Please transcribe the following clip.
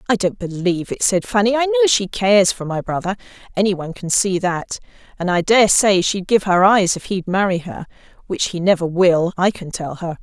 "I don't believe it," said Fanny. "I know she cares for my brother. Anyone can see that. And I dare say she'd give her eyes if he'd marry her, which he never will, I can tell her."